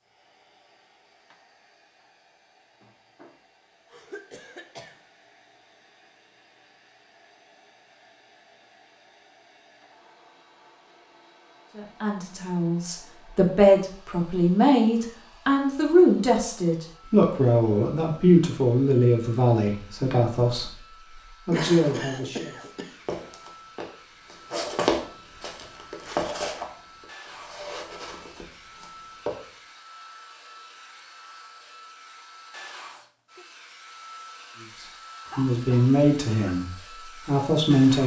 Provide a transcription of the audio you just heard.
And towels, the bed properly made, and the room dusted. "Look, Raoul, at that beautiful lily of the valley," said Athos. "Observe how the chef..." was being made to him. Athos maintained